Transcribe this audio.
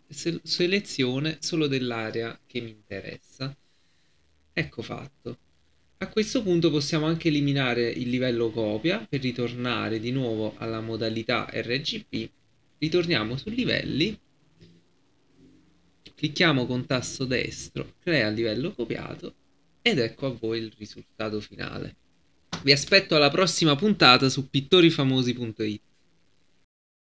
selezione solo dell'area che mi interessa. Ecco fatto. A questo punto possiamo anche eliminare il livello copia per ritornare di nuovo alla modalità RGB. Ritorniamo su livelli, clicchiamo con tasto destro, crea livello copiato ed ecco a voi il risultato finale. Vi aspetto alla prossima puntata su pittorifamosi.it.